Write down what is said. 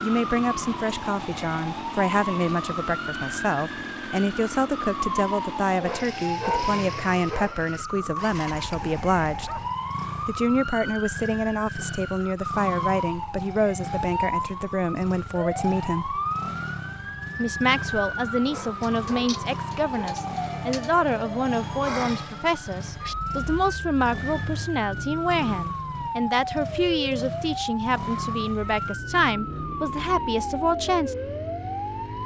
You may bring up some fresh coffee, John, for I haven't made much of a breakfast myself, and if you'll tell the cook to devil the thigh of a turkey with plenty of cayenne pepper and a squeeze of lemon, I shall be obliged." The junior partner was sitting at an office table near the fire writing, but he rose as the banker entered the room and went forward to meet him. "Miss Maxwell, as the niece of one of Maine's ex-governors and the daughter of one of Fordham's professors, was the most remarkable personality in Wareham, and that her few years of teaching happened to be in Rebecca's time was the happiest of all chances."